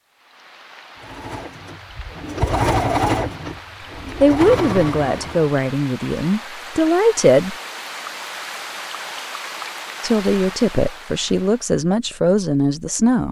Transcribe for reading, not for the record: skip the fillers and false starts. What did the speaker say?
They would have been glad to go riding with you, delighted. Tilda your tippet, for she looks as much frozen as the snow.